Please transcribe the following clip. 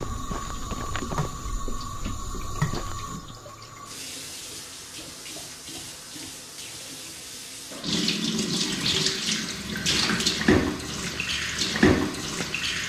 (no speech)